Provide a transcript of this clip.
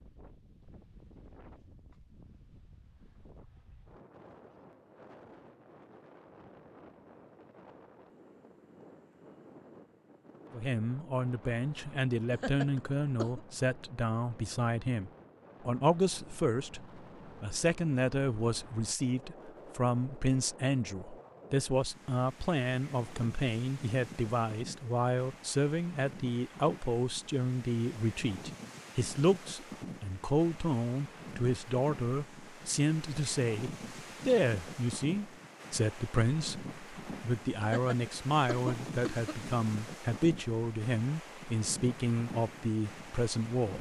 Him on the bench, and the lieutenant colonel sat down beside him. On August 1st, a second letter was received from Prince Andrew. This was a plan of campaign he had devised while serving at the outpost during the retreat. His looks and cold tone to his daughter seemed to say, "There, you see," said the prince, with the ironic smile that had become habitual to him in speaking of the present war.